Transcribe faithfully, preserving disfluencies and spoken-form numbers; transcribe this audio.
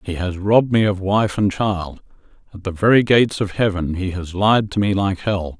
He has robbed me of wife and child. At the very gates of heaven he has lied to me like hell.